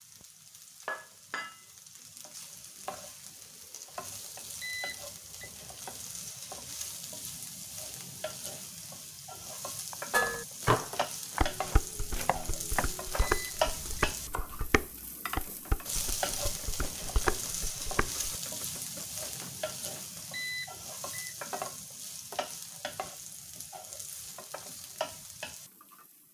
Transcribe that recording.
(no speech)